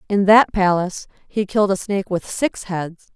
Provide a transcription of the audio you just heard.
In that palace, he killed a snake with 6 heads.